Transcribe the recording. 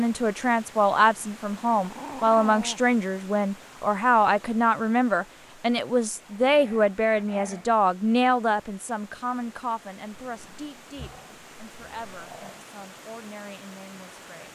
into a trance while absent from home, while among strangers, when or how I could not remember, and it was they who had buried me as a dog, nailed up in some common coffin and thrust deep, and forever into some ordinary and nameless grave.